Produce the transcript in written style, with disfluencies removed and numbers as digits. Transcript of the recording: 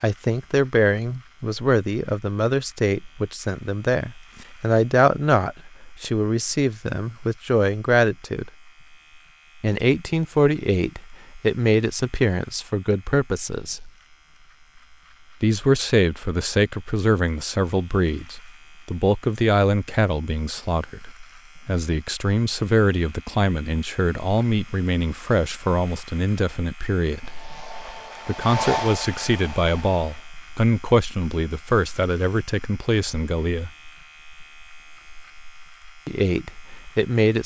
I think their bearing was worthy of the mother state which sent them there, and I doubt not she will receive them with joy and gratitude. In 1848 it made its appearance for good purposes. These were saved for the sake of preserving the several breeds, the bulk of the island cattle being slaughtered, as the extreme severity of the climate ensured all meat remaining fresh for almost an indefinite period. The concert was succeeded by a ball, unquestionably the first that had ever taken place in Gallia. It made its